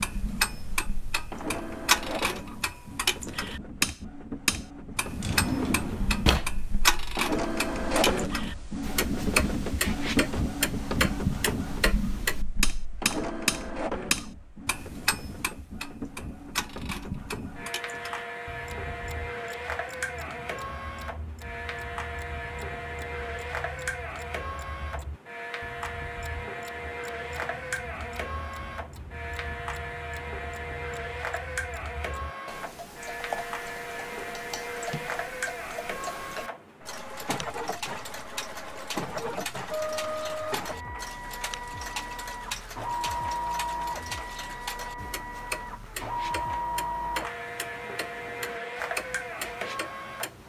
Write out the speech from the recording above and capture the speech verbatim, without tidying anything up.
(no speech)